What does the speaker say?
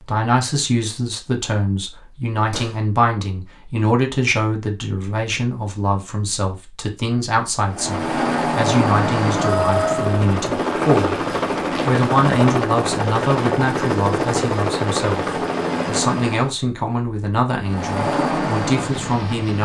Dionysius uses the terms uniting and binding in order to show the derivation of love from self to things outside self, as uniting is derived from unity. 4. Whether one angel loves another with natural love as he loves himself, has something else in common with another angel, or differs from him in